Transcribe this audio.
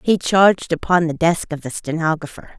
he charged upon the desk of the stenographer.